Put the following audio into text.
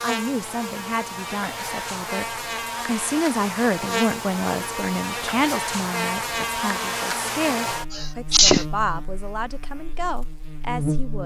I knew something had to be done, said Robert. As soon as I heard they weren't going to let us burn any candles tomorrow night, because Humphrey was scared, Quicksilver Bob was allowed to come and go, as he would.